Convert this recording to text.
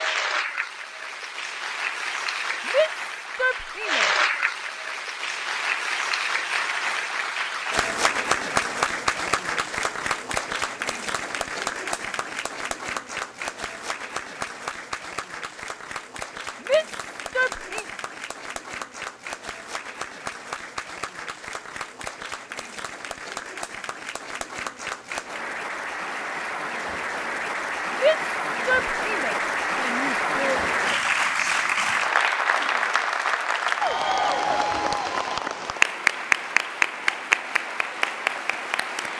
(no speech)